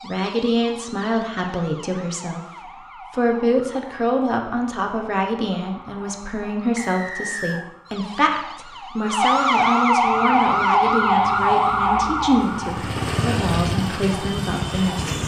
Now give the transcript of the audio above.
Raggedy Ann smiled happily to herself, for Boots had curled up on top of Raggedy Ann and was purring herself to sleep. In fact, Marcella had almost worn out Raggedy Ann's right hand teaching her to the balls and placed them up the nursery.